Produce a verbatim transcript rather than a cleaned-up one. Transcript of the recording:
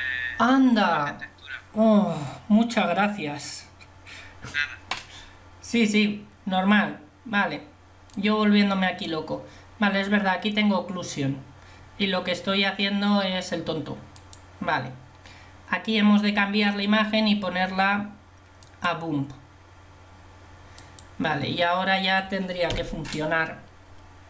¡Anda! Oh, muchas gracias. Nada. Sí, sí, normal. Vale. Yo volviéndome aquí loco. Vale, es verdad, aquí tengo oclusión. Y lo que estoy haciendo es el tonto. Vale. Aquí hemos de cambiar la imagen y ponerla a bump. Vale, y ahora ya tendría que funcionar.